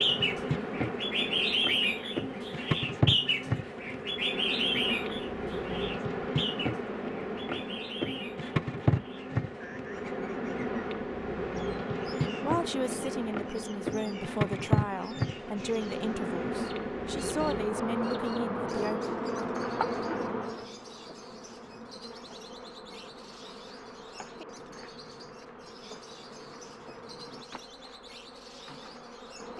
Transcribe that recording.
While she was sitting in the prisoner's room before the trial, and during the intervals, she saw these men looking in at the open.